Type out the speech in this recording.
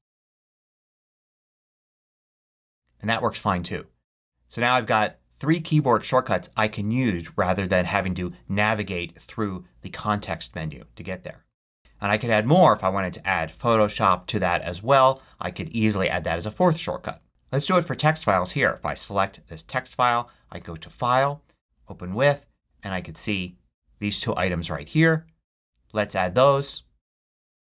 And that works fine too. So now I've got 3 keyboard shortcuts I can use rather than having to navigate through the context menu to get there. And I could add more if I wanted to add Photoshop to that as well. I could easily add that as a 4th shortcut. Let's do it for text files here. If I select this text file, I go to File, Open With, and I could see these 2 items right here. Let's add those.